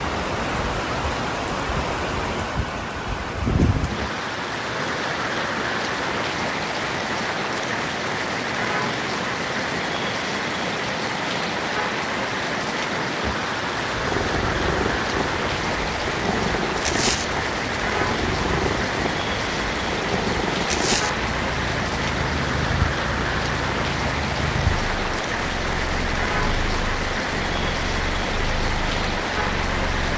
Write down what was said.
(no speech)